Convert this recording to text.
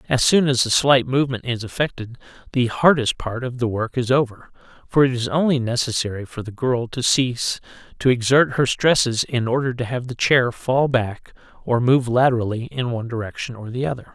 As soon as a slight movement is effected, the hardest part of the work is over, for it is only necessary for the girl to cease to exert her stresses in order to have the chair fall back or move laterally in one direction or the other.